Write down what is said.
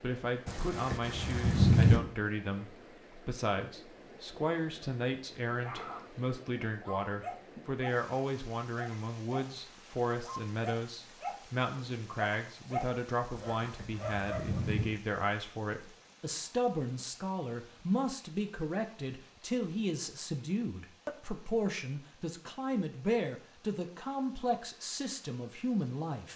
But if I put on my shoes, I don't dirty them. Besides, squires to knights errant mostly drink water, for they are always wandering among woods, forests and meadows, mountains and crags, without a drop of wine to be had if they gave their eyes for it. A stubborn scholar must be corrected till he is subdued. What proportion does climate bear to the complex system of human life?